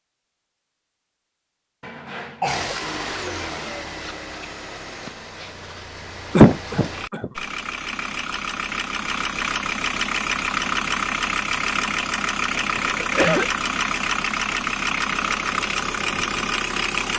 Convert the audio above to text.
(no speech)